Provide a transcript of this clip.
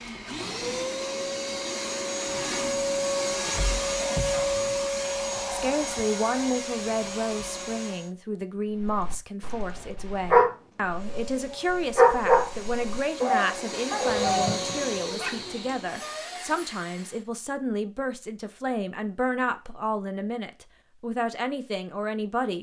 Scarcely one little red rose springing through the green moss can force its way. Now, it is a curious fact that when a great mass of inflammable material is heaped together, sometimes it will suddenly burst into flame and burn up all in a minute, without anything or anybody